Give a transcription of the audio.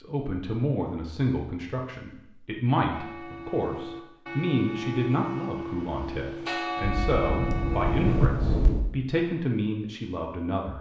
open to more than a single construction. It might, of course, mean that she did not love Ku-Lan-Tev, and so, by inference, be taken to mean that she loved another.